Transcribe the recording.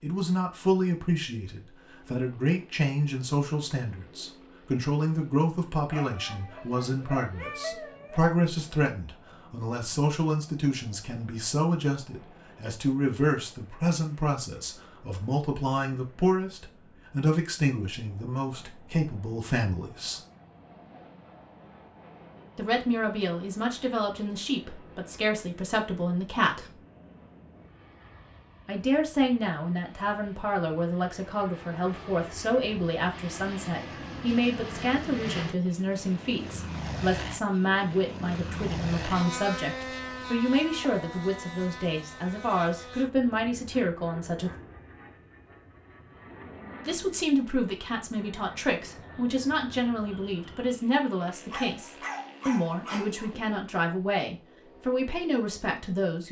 It was not fully appreciated that a great change in social standards, controlling the growth of population, was in progress. Progress is threatened unless social institutions can be so adjusted as to reverse the present process of multiplying the poorest and of extinguishing the most capable families. The red mirabile is much developed in the sheep, but scarcely perceptible in the cat. I dare say now, in that tavern parlor where the lexicographer held forth so ably after sunset, he made but scant allusion to his nursing feats, lest some mad wit might have twitted him upon the subject, for you may be sure that the wits of those days, as of ours, could have been mighty satirical on such a This would seem to prove that cats may be taught tricks, which is not generally believed, but is nevertheless the case, and more, and which we cannot drive away, for we pay no respect to those who